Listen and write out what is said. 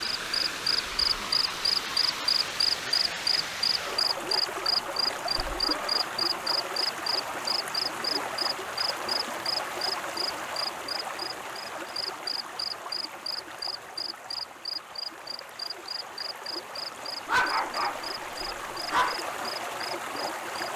(no speech)